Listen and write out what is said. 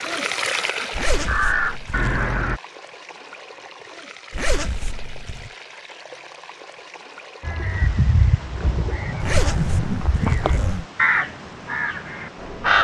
(no speech)